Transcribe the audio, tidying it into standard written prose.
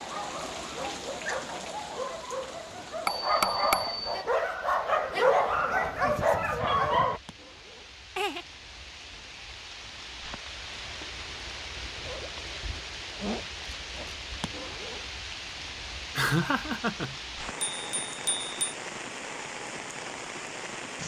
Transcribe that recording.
(no speech)